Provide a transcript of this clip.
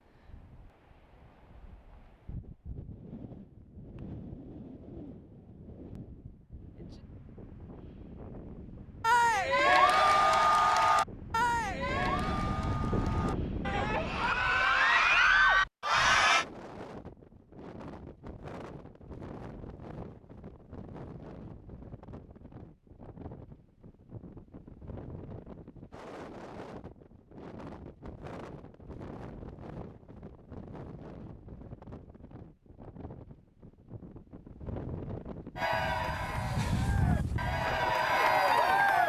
(no speech)